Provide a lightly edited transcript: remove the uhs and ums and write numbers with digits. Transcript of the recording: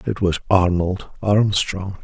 It was Arnold Armstrong.